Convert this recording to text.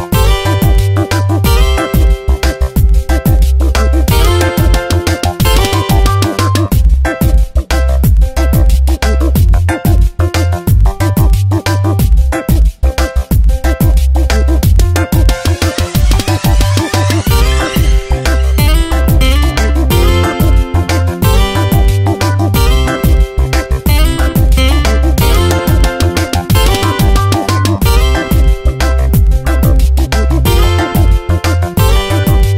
(no speech)